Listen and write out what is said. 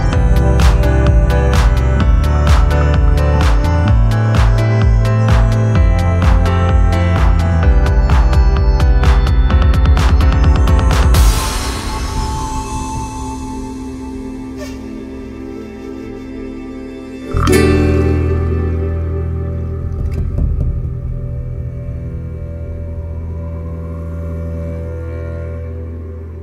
(no speech)